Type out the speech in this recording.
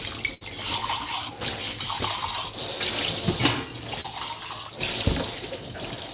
(no speech)